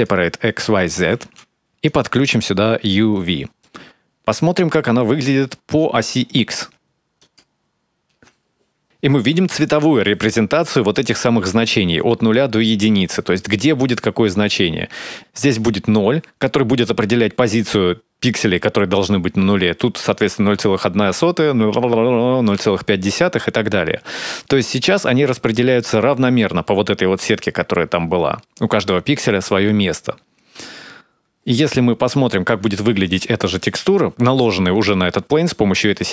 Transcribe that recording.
separate XYZ и подключим сюда UV. Посмотрим, как она выглядит по оси X. И мы видим цветовую репрезентацию вот этих самых значений от 0 до единицы. То есть где будет какое значение. Здесь будет 0, который будет определять позицию пикселей, которые должны быть на нуле. Тут, соответственно, 0,1, 0,5 и так далее. То есть сейчас они распределяются равномерно по вот этой вот сетке, которая там была. У каждого пикселя свое место. И если мы посмотрим, как будет выглядеть эта же текстура, наложенная уже на этот плейн с помощью этой